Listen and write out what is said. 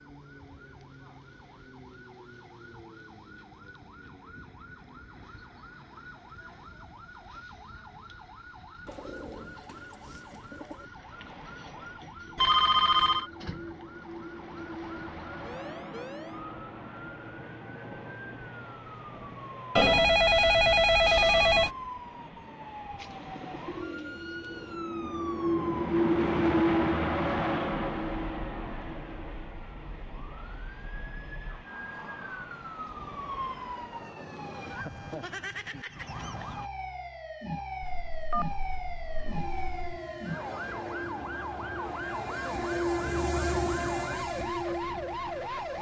(no speech)